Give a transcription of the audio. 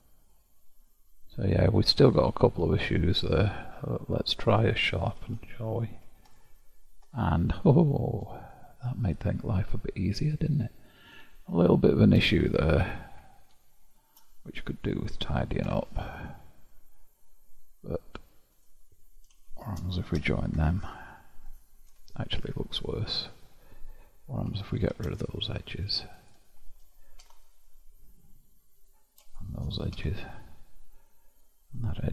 So yeah, we've still got a couple of issues there. Let's try a sharpen, shall we? And oh, that made life a bit easier, didn't it? A little bit of an issue there, which could do with tidying up. But what happens if we join them? Actually, it looks worse. What happens if we get rid of those edges? And those edges. And that